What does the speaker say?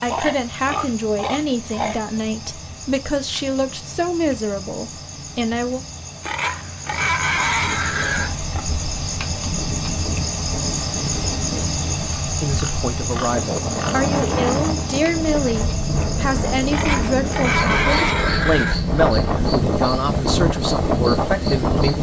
I couldn't half enjoy anything that night because she looked so miserable, and I Here's a point of arrival. Are you ill, dear Millie? Has anything dreadful happened? Link, Melek, who had gone off in search of something more effective, may